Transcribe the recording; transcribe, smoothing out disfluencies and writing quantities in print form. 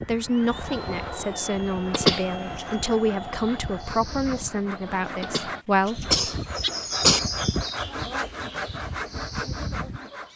There's nothing next, said Sir Norman severely, until we have come to a proper understanding about this. Well?